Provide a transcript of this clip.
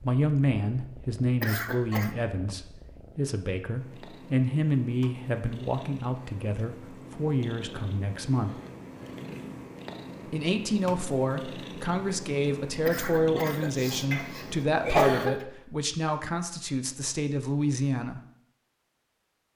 My young man, his name is William Evans, is a baker, and him and me have been walking out together 4 years come next month. In 1804, Congress gave a territorial organization to that part of it which now constitutes the state of Louisiana.